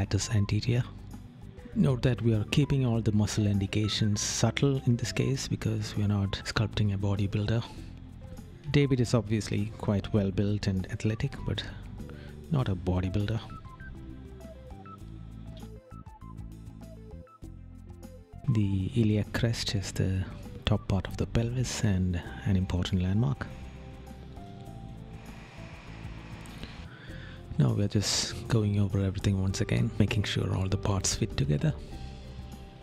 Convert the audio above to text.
lattice anterior. Note that we are keeping all the muscle indications subtle in this case because we are not sculpting a bodybuilder. David is obviously quite well built and athletic, but not a bodybuilder. The iliac crest is the top part of the pelvis and an important landmark. Now we are just going over everything once again, making sure all the parts fit together.